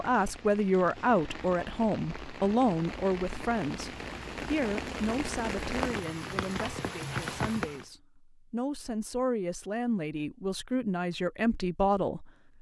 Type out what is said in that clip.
Ask whether you are out or at home, alone or with friends. Here, no Sabbatarian will investigate your Sundays. No censorious landlady will scrutinize your empty bottle.